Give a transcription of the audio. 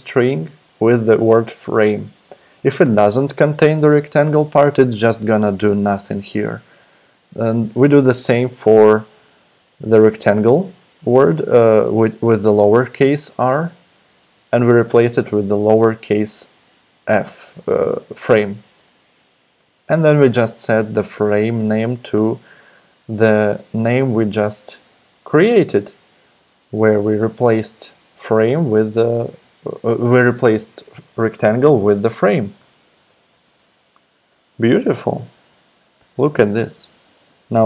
string with the word frame. If it doesn't contain the rectangle part, it's just gonna do nothing here. And we do the same for the rectangle word with the lowercase r, and we replace it with the lowercase f, frame. And then we just set the frame name to the name we just created, where we replaced frame with the we replaced rectangle with the frame. Beautiful. Look at this.